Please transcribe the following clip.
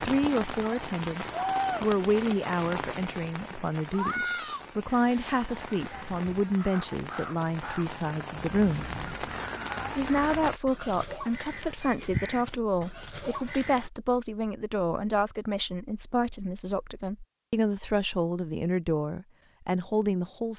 3 or 4 attendants were awaiting the hour for entering upon their duties, reclined half asleep upon the wooden benches that lined 3 sides of the room. It was now about 4 o'clock, and Cuthbert fancied that after all it would be best to boldly ring at the door and ask admission in spite of Mrs. Octagon. Being on the threshold of the inner door, and holding the whole